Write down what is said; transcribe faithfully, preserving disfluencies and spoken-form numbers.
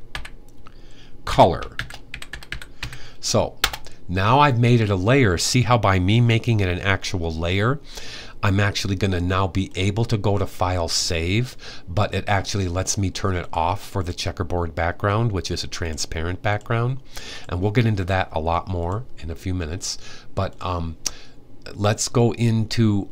color. So now I've made it a layer. See how by me making it an actual layer, I'm actually going to now be able to go to File, Save, but it actually lets me turn it off for the checkerboard background, which is a transparent background. And we'll get into that a lot more in a few minutes. But um, let's go into